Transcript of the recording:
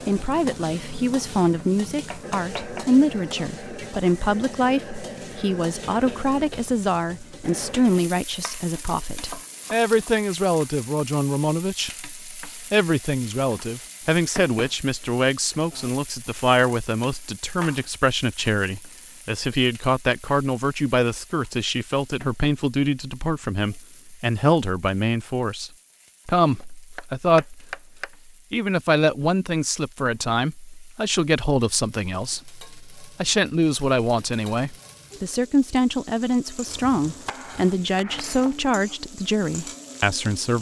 In private life, he was fond of music, art, and literature. But in public life, he was autocratic as a czar and sternly righteous as a prophet. Everything is relative, Rodyon Romanovich. Everything is relative. Having said which, Mr. Wegg smokes and looks at the fire with a most determined expression of charity, as if he had caught that cardinal virtue by the skirts as she felt it her painful duty to depart from him, and held her by main force. Come, I thought, even if I let one thing slip for a time, I shall get hold of something else. I shan't lose what I want anyway. The circumstantial evidence was strong, and the judge so charged the jury. Master and servant